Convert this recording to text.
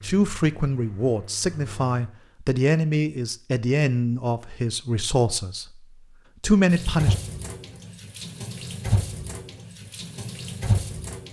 Too frequent rewards signify that the enemy is at the end of his resources. Too many punishments